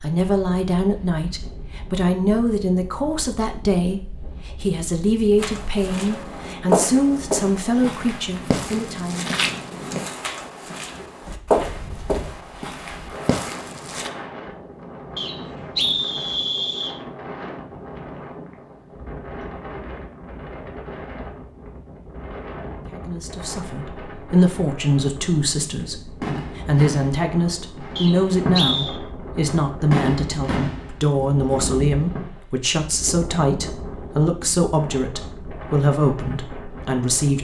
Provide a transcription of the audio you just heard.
I never lie down at night, but I know that in the course of that day he has alleviated pain and soothed some fellow creature in the time. Antagonist have suffered in the fortunes of two sisters, and his antagonist, who knows it now, is not the man to tell him. Door in the mausoleum, which shuts so tight and looks so obdurate, will have opened and received